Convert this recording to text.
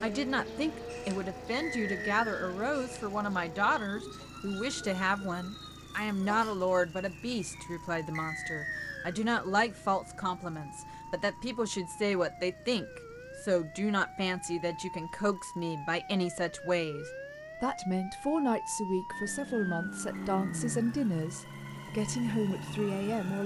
I did not think it would offend you to gather a rose for one of my daughters who wished to have one. I am not a lord, but a beast, replied the monster. I do not like false compliments, but that people should say what they think. So do not fancy that you can coax me by any such ways. That meant 4 nights a week for several months at dances and dinners, getting home at 3 a.m. or